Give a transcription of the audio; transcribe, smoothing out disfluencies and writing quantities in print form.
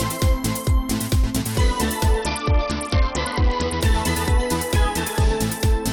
(no speech)